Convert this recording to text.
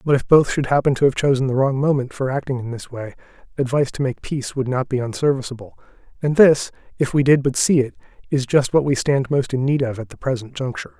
But if both should happen to have chosen the wrong moment for acting in this way, advice to make peace would not be unserviceable. And this, if we did but see it, is just what we stand most in need of at the present juncture.